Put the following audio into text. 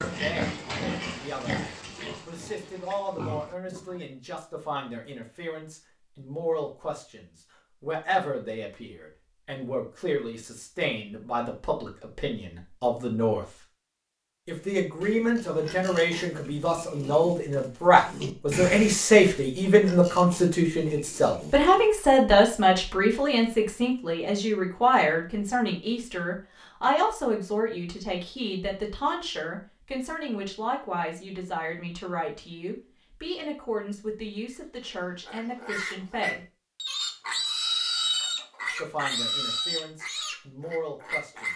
The other persisted all the more earnestly in justifying their interference in moral questions wherever they appeared, and were clearly sustained by the public opinion of the North. If the agreement of a generation could be thus annulled in a breath, was there any safety even in the Constitution itself? But having said thus much briefly and succinctly as you required concerning Easter, I also exhort you to take heed that the tonsure, concerning which likewise you desired me to write to you, be in accordance with the use of the Church and the Christian faith. Justifying their interference in moral questions